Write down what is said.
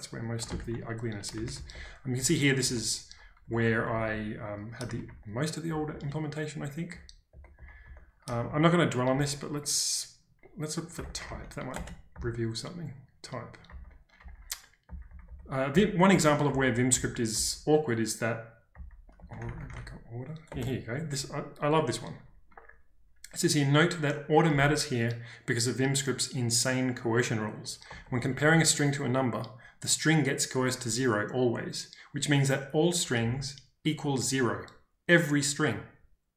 That's where most of the ugliness is. You can see here, this is where I had most of the old implementation, I think. I'm not going to dwell on this, but let's look for type. That might reveal something. Type. One example of where Vim script is awkward is that, order. Yeah, here you go. I love this one. It says here, note that order matters here because of Vim script's insane coercion rules. When comparing a string to a number, the string gets coerced to 0 always, which means that all strings equal 0. Every string.